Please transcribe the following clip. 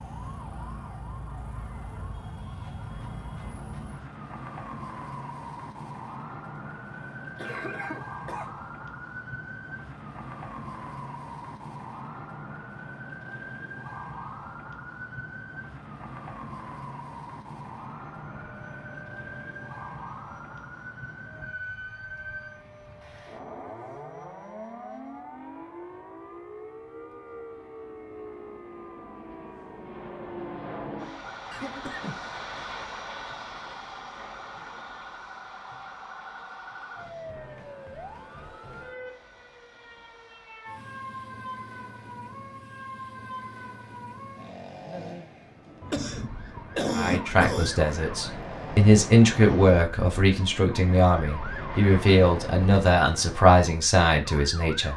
Trackless deserts. In his intricate work of reconstructing the army, he revealed another and surprising side to his nature.